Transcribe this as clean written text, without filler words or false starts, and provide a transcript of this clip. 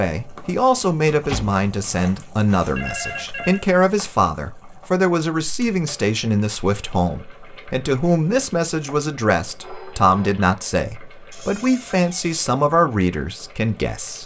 He also made up his mind to send another message, in care of his father, for there was a receiving station in the Swift home, and to whom this message was addressed, Tom did not say, but we fancy some of our readers can guess.